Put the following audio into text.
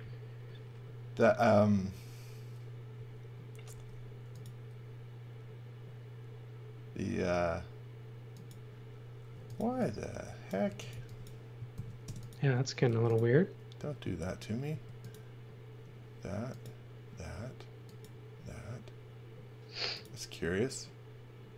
Why the heck? Yeah, that's getting a little weird. Don't do that to me. That. That's curious.